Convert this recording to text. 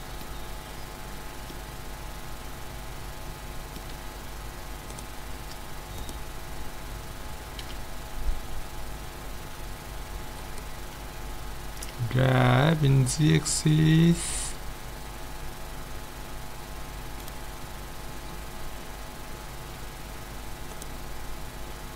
Grab in Z axis.